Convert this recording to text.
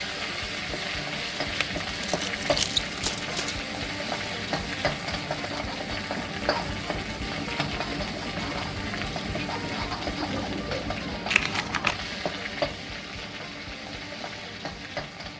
(no speech)